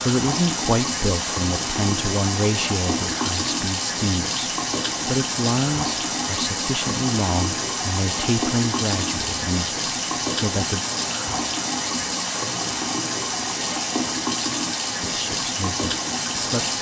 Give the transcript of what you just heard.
so it isn't quite built in the 10-to-1 ratio of your high-speed steamers, but its lines are sufficiently long and they're tapering gradually beneath it, so that the ship's movement. But